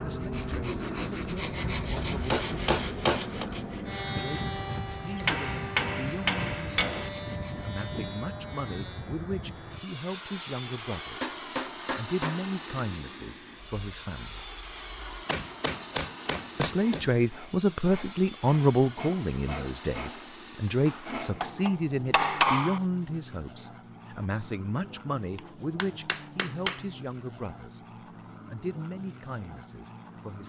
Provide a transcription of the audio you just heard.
Listening to intelligent conversations with Steven beyond himself, amassing much money with which he helped his younger brothers and did many kindnesses for his family. The slave trade was a perfectly honourable calling in those days, and Drake succeeded in it beyond his hopes, amassing much money with which he helped his younger brothers and did many kindnesses for his